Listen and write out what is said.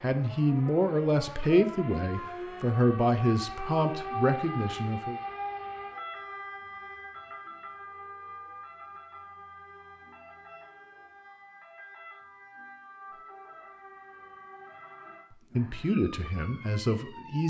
Hadn't he more or less paved the way for her by his prompt recognition of her? Imputed to him as of easy